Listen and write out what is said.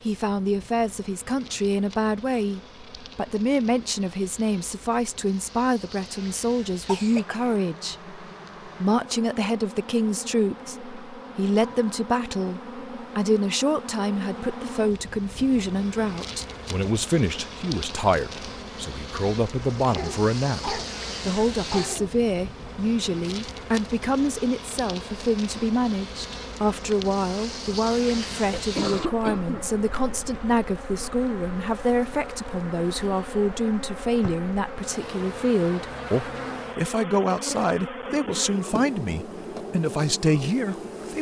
He found the affairs of his country in a bad way, but the mere mention of his name sufficed to inspire the Breton soldiers with new courage. Marching at the head of the king's troops, he led them to battle, and in a short time had put the foe to confusion and rout. When it was finished, he was tired, so he curled up at the bottom for a nap. The hold-up is severe, usually, and becomes in itself a thing to be managed. After a while, the worry and fret of the requirements and the constant nag of the schoolroom have their effect upon those who are foredoomed to failure in that particular field. If I go outside, they will soon find me, and if I stay here,